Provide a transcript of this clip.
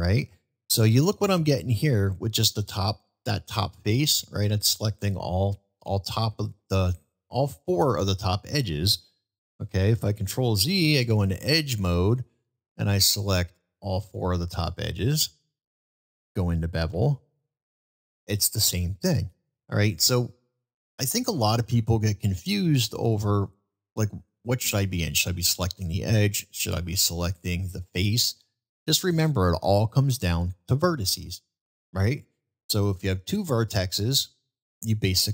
right? So you look what I'm getting here with just the top, that top face, right? It's selecting all four of the top edges. Okay, if I Control Z, I go into edge mode and I select all four of the top edges, go into bevel. It's the same thing. All right, so I think a lot of people get confused over like, what should I be in? Should I be selecting the edge? Should I be selecting the face? Just remember, it all comes down to vertices, right? So if you have two vertexes, you basically